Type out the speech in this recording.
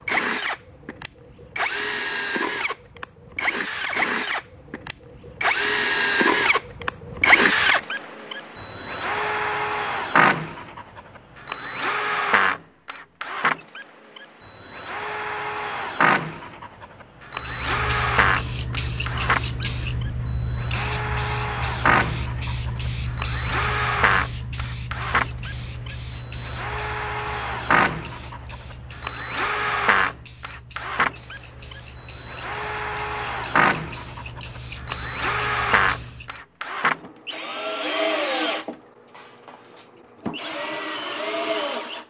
(no speech)